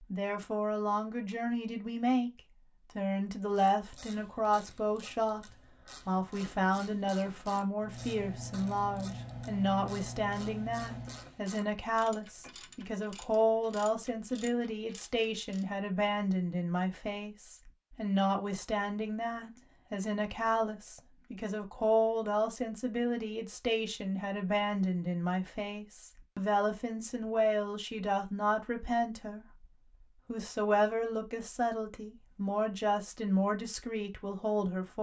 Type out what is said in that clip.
Therefore a longer journey did we make, turned to the left, and across bow shot off we found another far more fierce and large. And notwithstanding that, as in a callous, because of cold, all sensibility its station had abandoned in my face, and notwithstanding that, as in a callous, because of cold, all sensibility its station had abandoned in my face, of elephants and whales she doth not repent her. Whosoever looketh subtlety, more just and more discreet will hold her for.